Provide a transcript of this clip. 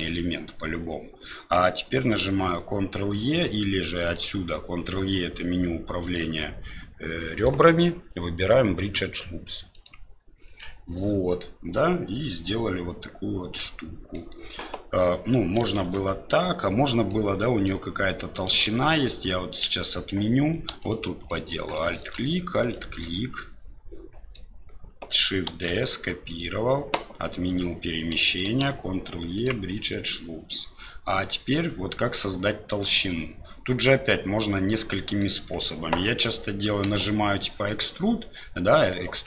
элемент по-любому. А теперь нажимаю Ctrl-E или же отсюда Ctrl-E, это меню управления ребрами, выбираем Bridge Edge Loops. Вот, да, и сделали вот такую вот штуку. Ну, можно было так, а можно было, да, у нее какая-то толщина есть. Я вот сейчас отменю, вот тут поделаю. Alt-клик, Alt-клик, Shift-D, скопировал, отменил перемещение, Ctrl-E, Bridge Edge Loops. А теперь вот как создать толщину. Тут же опять можно несколькими способами. Я часто делаю, нажимаю типа Extrude, да,